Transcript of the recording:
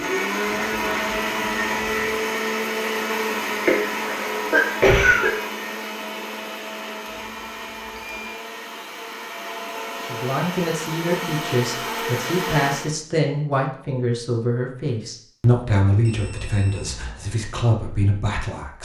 Blonde cannot see her features, but he passed his thin, white fingers over her face. Knocked down the leader of the defenders as if his club had been a battle axe.